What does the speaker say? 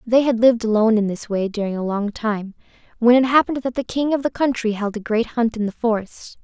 They had lived alone in this way during a long time, when it happened that the king of the country held a great hunt in the forest.